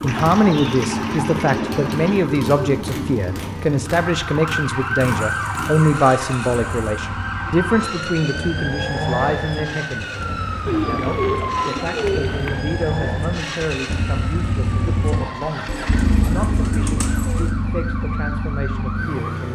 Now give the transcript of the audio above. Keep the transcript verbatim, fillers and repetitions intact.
In harmony with this is the fact that many of these objects of fear can establish connections with danger only by symbolic relation. The difference between the two conditions lies in their mechanism. Now, the fact that the libido has momentarily become useless in the form of longing is not sufficient to effect the transformation of fear